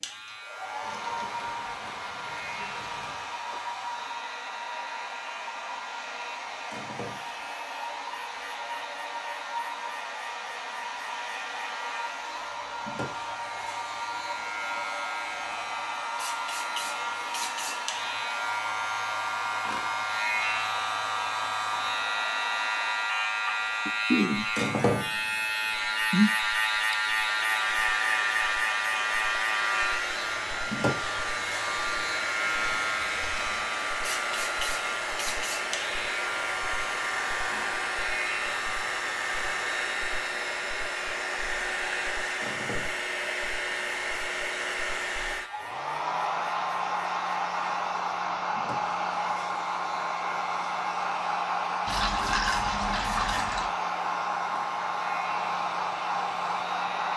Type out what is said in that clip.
(no speech)